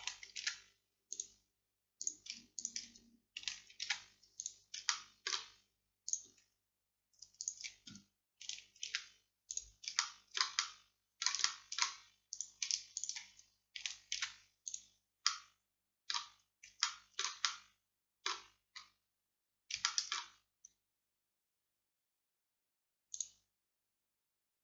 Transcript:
(no speech)